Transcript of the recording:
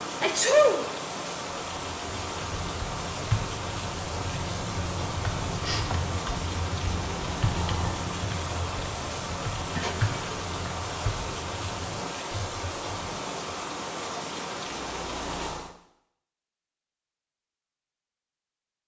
Achoo!